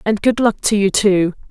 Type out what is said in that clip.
And good luck to you too.